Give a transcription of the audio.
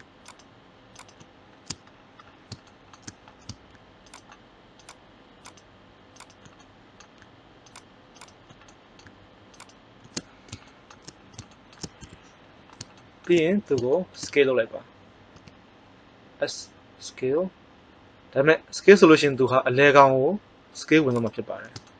핀 뜨고 스케일을 해봐. S 스케일. 다음에 스케일 솔루션 두가 알레강고 스케일 보는 것 같아.